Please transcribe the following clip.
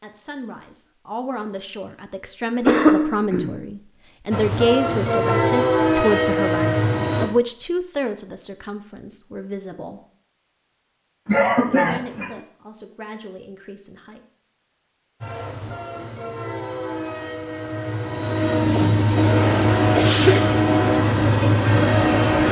At sunrise all were on the shore at the extremity of the promontory, and their gaze was directed towards the horizon, of which 2/3 of the circumference were visible. The granite cliff also gradually increased in height.